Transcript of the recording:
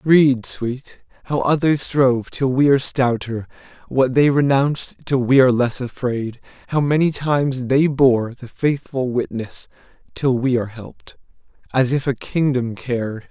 Read, sweet, how others strove till we are stouter, what they renounced till we are less afraid, how many times they bore the faithful witness till we are helped. As if a kingdom cared